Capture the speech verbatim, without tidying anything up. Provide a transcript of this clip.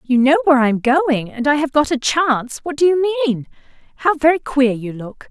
You know where I'm going, and I have got a chance. What do you mean? How very queer you look.